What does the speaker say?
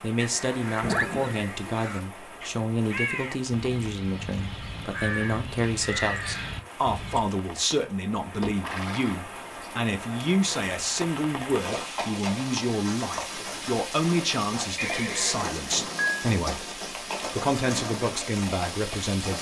They may study maps beforehand to guide them, showing any difficulties and dangers in the journey, but they may not carry such outs. Our father will certainly not believe you, and if you say a single word, you will lose your life. Your only chance is to keep silence. Anyway, the contents of the buckskin bag represented